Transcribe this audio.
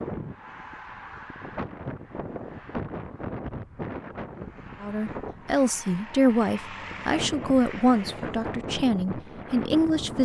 Elsie, dear wife, I shall go at once for Dr. Channing, an English physician.